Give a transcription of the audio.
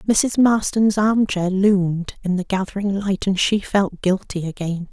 Mrs. Marston's armchair loomed in the gathering light, and she felt guilty again.